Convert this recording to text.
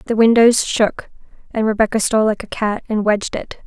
The windows shook, and Rebecca stole like a cat and wedged it,